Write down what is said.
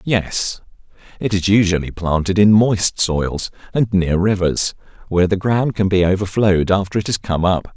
Yes. It is usually planted in moist soils and near rivers, where the ground can be overflowed after it has come up.